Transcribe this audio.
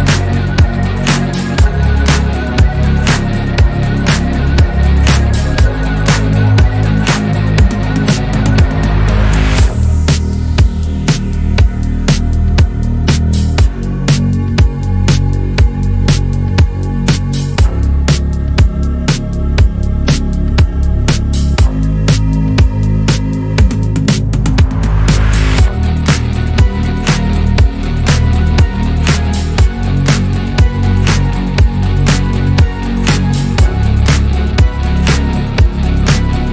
(no speech)